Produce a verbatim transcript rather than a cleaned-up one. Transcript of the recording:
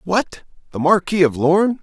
What? The Marquis of Lorne?